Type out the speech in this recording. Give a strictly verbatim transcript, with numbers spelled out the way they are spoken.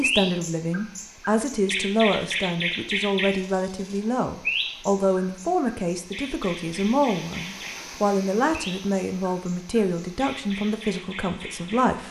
standard of living as it is to lower a standard which is already relatively low, although in the former case the difficulty is a moral one, while in the latter it may involve a material deduction from the physical comforts of life.